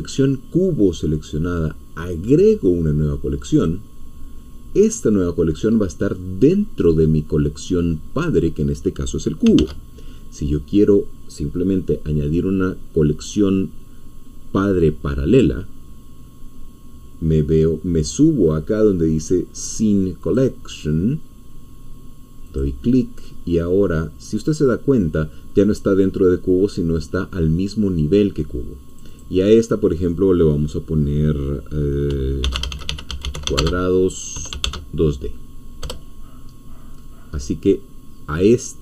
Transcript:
colección cubo seleccionada agrego una nueva colección, esta nueva colección va a estar dentro de mi colección padre, que en este caso es el cubo. Si yo quiero simplemente añadir una colección padre paralela, me subo acá donde dice Scene Collection, doy clic y ahora, si usted se da cuenta, ya no está dentro de cubo, sino está al mismo nivel que cubo. Y a esta, por ejemplo, le vamos a poner cuadrados 2D. Así que a esta